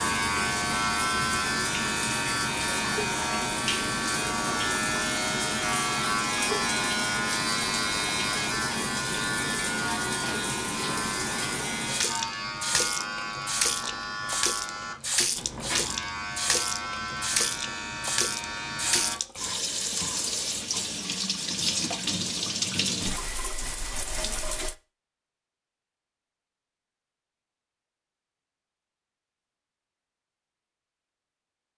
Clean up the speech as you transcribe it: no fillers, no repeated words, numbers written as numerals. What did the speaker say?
(no speech)